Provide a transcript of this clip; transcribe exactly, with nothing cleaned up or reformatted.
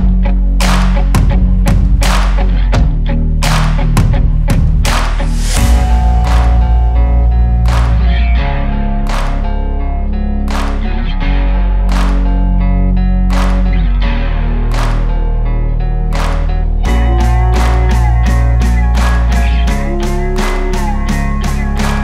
(no speech)